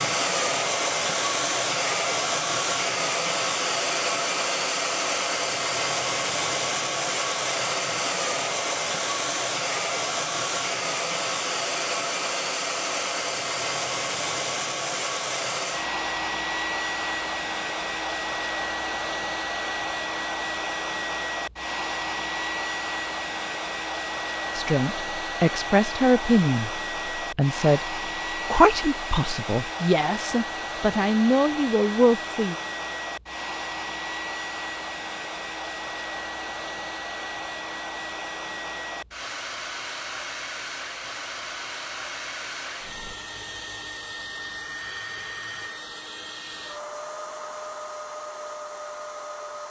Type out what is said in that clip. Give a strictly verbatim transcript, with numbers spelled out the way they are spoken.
expressed her opinion, and said, "Quite impossible." "Yes, but I know he will work free."